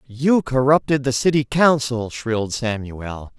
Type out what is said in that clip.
"You corrupted the city council," shrilled Samuel.